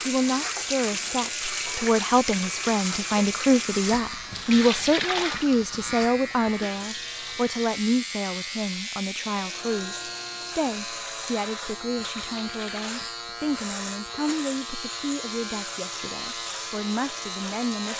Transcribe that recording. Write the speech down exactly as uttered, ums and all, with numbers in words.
He will not stir a step toward helping his friend to find a crew for the yacht, and he will certainly refuse to sail with Armadale, or to let me sail with him on the trial cruise. Stay," she added quickly as she turned to obey. "Think a moment and tell me where you put the key of your desk yesterday, for it must have been then when this